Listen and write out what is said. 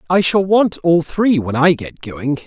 I shall want all 3 when I get going.